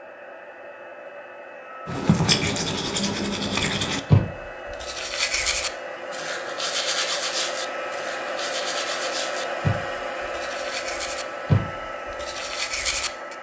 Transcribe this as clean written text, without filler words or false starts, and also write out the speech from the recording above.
(no speech)